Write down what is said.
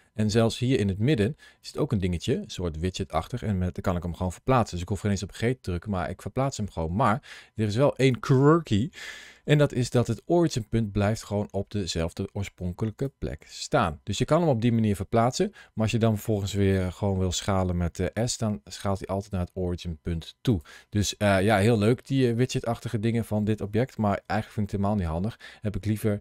En zelfs hier in het midden is het ook een dingetje, een soort widget-achtig. En dan kan ik hem gewoon verplaatsen. Dus ik hoef geen eens op G te drukken, maar ik verplaats hem gewoon. Maar er is wel één quirky. En dat is dat het originpunt blijft gewoon op dezelfde oorspronkelijke plek staan. Dus je kan hem op die manier verplaatsen. Maar als je dan vervolgens weer gewoon wil schalen met S, dan schaalt hij altijd naar het originpunt toe. Dus ja, heel leuk die widget-achtige dingen van dit object. Maar eigenlijk vind ik het helemaal niet handig. Heb ik liever